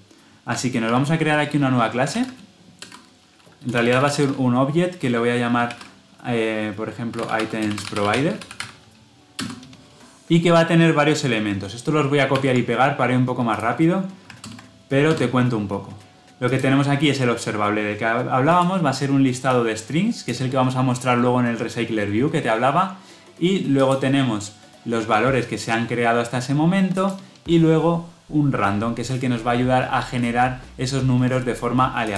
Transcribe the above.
Así que nos vamos a crear aquí una nueva clase. En realidad va a ser un object que le voy a llamar, por ejemplo, ItemsProvider. Y que va a tener varios elementos. Esto los voy a copiar y pegar para ir un poco más rápido, pero te cuento un poco. Lo que tenemos aquí es el observable del que hablábamos, va a ser un listado de strings, que es el que vamos a mostrar luego en el Recycler View que te hablaba, y luego tenemos los valores que se han creado hasta ese momento, y luego un random, que es el que nos va a ayudar a generar esos números de forma aleatoria.